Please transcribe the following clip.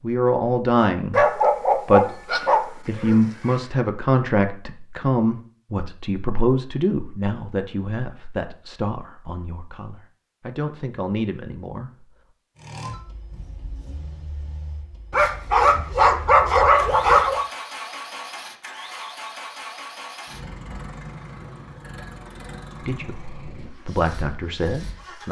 We are all dying. But if you must have a contract to come, what do you propose to do now that you have that star on your collar? I don't think I'll need him anymore. Did you? The Black Doctor said.